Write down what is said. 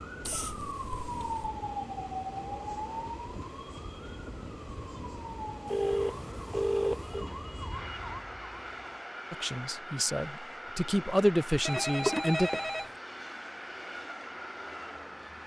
He said, to keep other deficiencies and